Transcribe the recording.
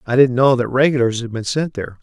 I didn't know that regulars had been sent there.